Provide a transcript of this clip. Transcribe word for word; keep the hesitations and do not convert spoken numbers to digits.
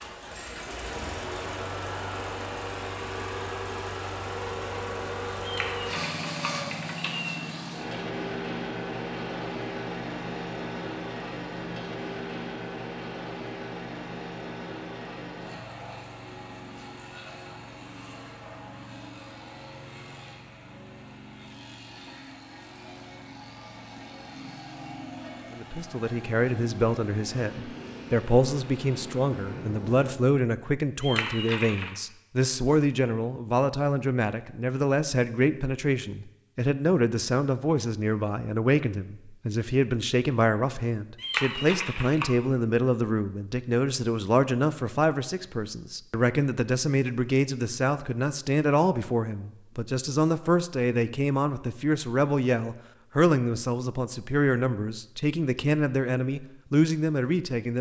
The pistol that he carried in his belt under his head. Their pulses became stronger, and the blood flowed in a quickened torrent through their veins. This swarthy general, volatile and dramatic, nevertheless had great penetration. It had noted the sound of voices nearby and awakened him, as if he had been shaken by a rough hand. He had placed the pine table in the middle of the room, and Dick noticed that it was large enough for five or six persons. He reckoned that the decimated brigades of the South could not stand at all before him. But just as on the first day, they came on with the fierce rebel yell, hurling themselves upon superior numbers, taking the cannon of their enemy, losing them and retaking them